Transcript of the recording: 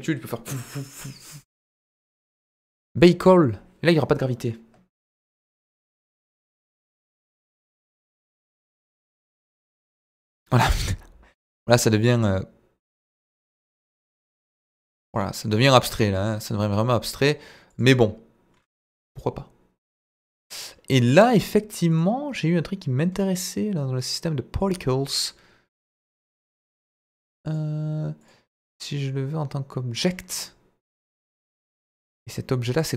Tu peux faire... Baycall. Et là, il n'y aura pas de gravité. Voilà. Là, ça devient... Voilà, ça devient abstrait, là. Hein. Ça devient vraiment abstrait. Mais bon. Pourquoi pas. Et là, effectivement, j'ai eu un truc qui m'intéressait dans le système de particles. Si je le veux en tant qu'object. Et cet objet-là, c'est